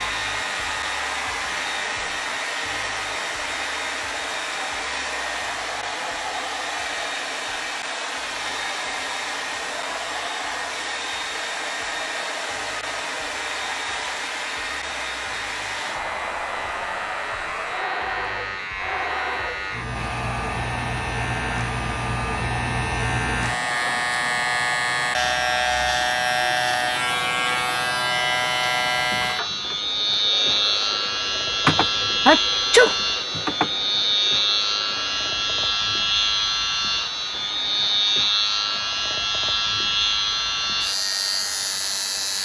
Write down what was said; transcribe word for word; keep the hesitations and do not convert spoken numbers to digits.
(no speech)